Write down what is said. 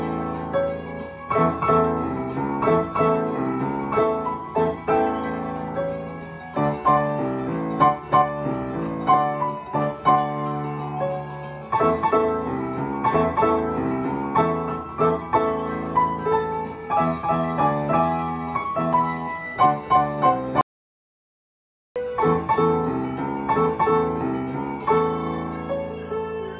(no speech)